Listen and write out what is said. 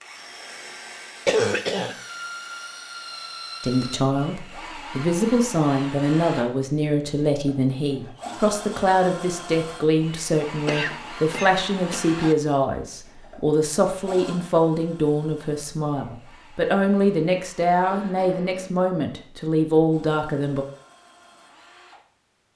The child, the visible sign that another was nearer to Letty than he. Across the cloud of this death gleamed certainly the flashing of Sepia's eyes, or the softly enfolding dawn of her smile, but only the next hour, nay, the next moment, to leave all darker than before.